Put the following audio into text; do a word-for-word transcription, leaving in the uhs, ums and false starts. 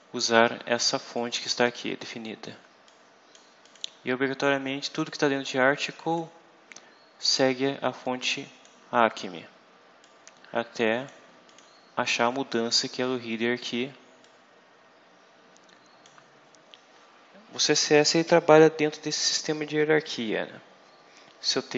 usar essa fonte que está aqui definida. E obrigatoriamente tudo que está dentro de article segue a fonte Acme até achar a mudança que é do header aqui. O C S S ele trabalha dentro desse sistema de hierarquia, né? Se eu tenho